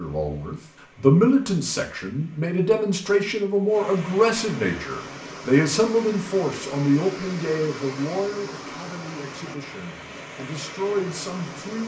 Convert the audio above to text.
Walworth, the militant section made a demonstration of a more aggressive nature. They assembled in force on the opening day of the Royal Academy exhibition and destroyed some 3